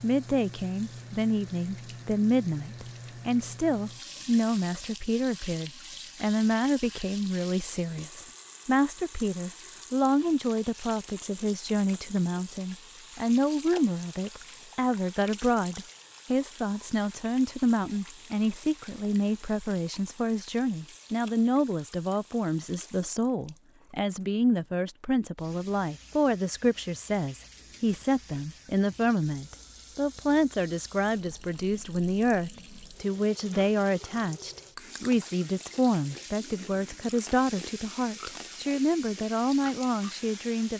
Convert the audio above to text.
Midday came, then evening, then midnight, and still no Master Peter appeared, and the matter became really serious. Master Peter long enjoyed the profits of his journey to the mountain, and no rumor of it ever got abroad. His thoughts now turned to the mountain, and he secretly made preparations for his journey. Now the noblest of all forms is the soul, as being the first principle of life, for the Scripture says, "He set them in the firmament." The plants are described as produced when the earth, to which they are attached, received its form. Expected words cut his daughter to the heart. She remembered that all night long she had dreamed of